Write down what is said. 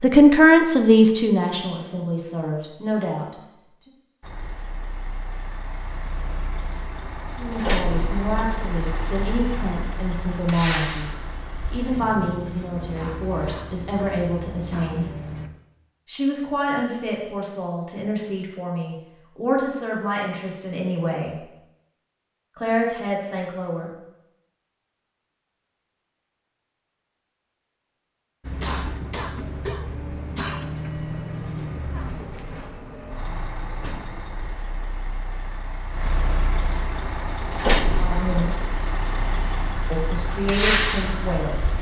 The concurrence of these two National Assemblies served, no doubt, to enjoy more absolute than any prince in a single monarchy, even by means of military force, is ever able to attain. She was quite unfit, poor soul, to intercede for me, or to serve my interest in any way. Clara's head sank lower. Is created Prince of Wales.